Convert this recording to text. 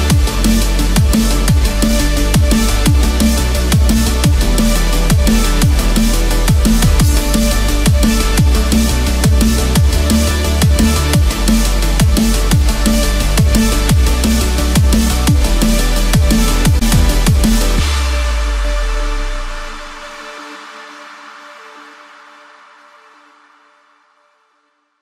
(no speech)